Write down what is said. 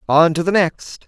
On to the next.